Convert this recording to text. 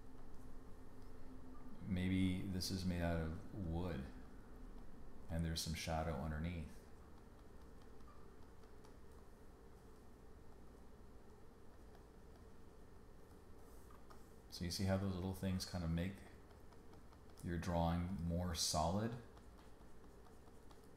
Maybe this is made out of wood and there's some shadow underneath. So you see how those little things kind of make your drawing more solid